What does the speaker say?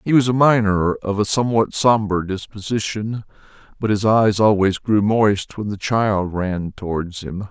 He was a miner of a somewhat somber disposition, but his eyes always grew moist when the child ran towards him.